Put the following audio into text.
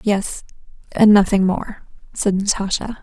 Yes, and nothing more, said Natasha.